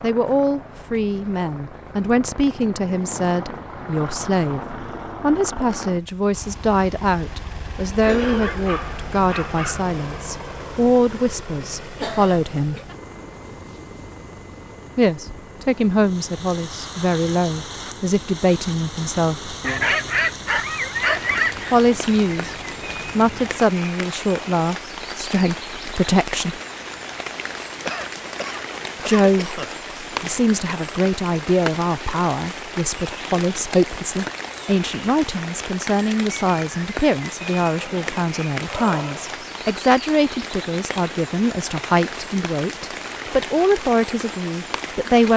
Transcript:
They were all free men, and when speaking to him said, Your slave. On his passage voices died out, as though he had walked guarded by silence. Awed whispers followed him. Yes, take him home, said Hollis, very low, as if debating with himself. Hollis mused, muttered suddenly with a short laugh, Strength, protection. Jove! He seems to have a great idea of our power, whispered Hollis hopelessly. Ancient writings concerning the size and appearance of the Irish wolfhounds in early times. Exaggerated figures are given as to height and weight, but all authorities agree that they were